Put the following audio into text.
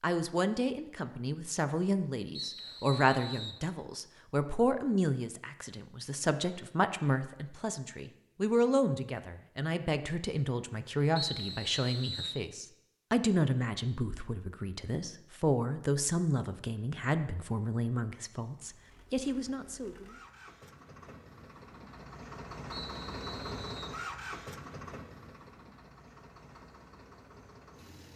I was one day in company with several young ladies, or rather young devils, where poor Amelia's accident was the subject of much mirth and pleasantry. We were alone together, and I begged her to indulge my curiosity by showing me her face. I do not imagine Booth would have agreed to this, for, though some love of gaming had been formerly among his faults, yet he was not so good.